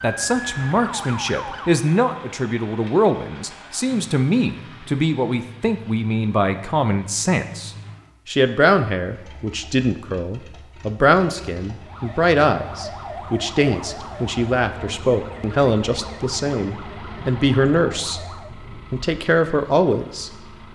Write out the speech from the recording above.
That such marksmanship is not attributable to whirlwinds seems to me to be what we think we mean by common sense. She had brown hair, which didn't curl, a brown skin, and bright eyes, which danced when she laughed or spoke, and Helen just the same, and be her nurse, and take care of her always.